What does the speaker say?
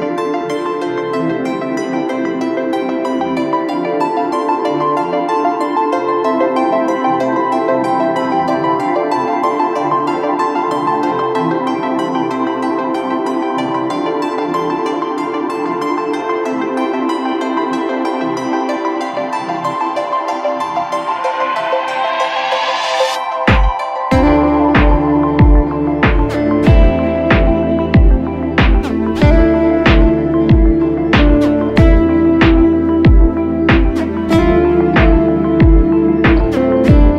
(no speech)